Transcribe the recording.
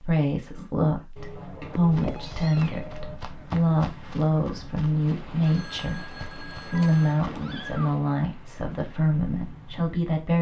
Praise is looked, homage tendered, love flows from mute nature, from the mountains, and the lights of the firmament shall be that very